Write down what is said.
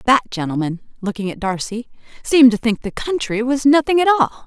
That gentleman, looking at Darcy, seemed to think the country was nothing at all.